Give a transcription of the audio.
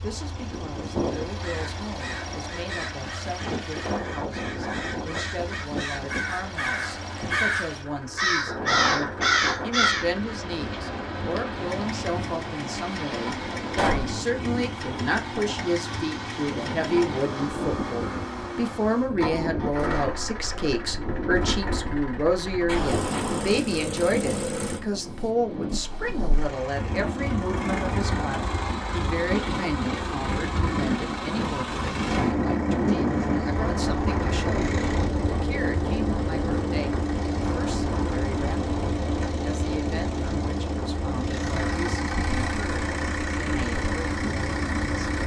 This is because the little girl's home was made up of several different houses instead of one large farmhouse, such as one sees in America. He must bend his knees, or pull himself up in some way, for he certainly could not push his feet through the heavy wooden footboard. Before Maria had rolled out 6 cakes, her cheeks grew rosier yet. The baby enjoyed it, because the pole would spring a little at every movement of his body. He very kindly offered to lend him any work that he might like to read. I brought something to show you. Look here, it came on my birthday. First, very rapidly, as the event on which it was founded by recently occurred.